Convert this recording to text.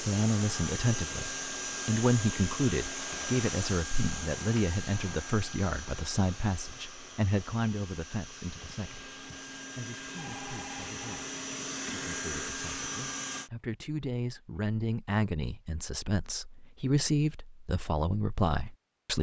Diana listened attentively, and when he concluded, gave it as her opinion that Lydia had entered the first yard by the side passage, and had climbed over the fence into the second. "And is clear proof of his innocence," he concluded decisively. After 2 days' rending agony and suspense, he received the following reply.